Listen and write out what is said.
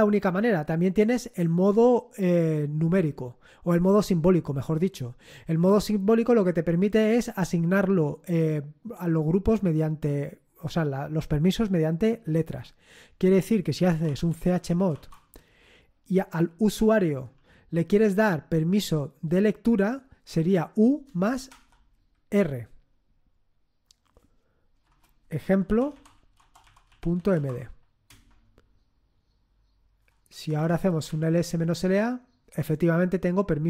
la única manera. También tienes el modo numérico, o el modo simbólico, mejor dicho. El modo simbólico lo que te permite es asignarlo a los grupos mediante, o sea, los permisos mediante letras. Quiere decir que si haces un chmod y al usuario le quieres dar permiso de lectura, sería U más R. Ejemplo.md. Si ahora hacemos un ls-la, efectivamente tengo permiso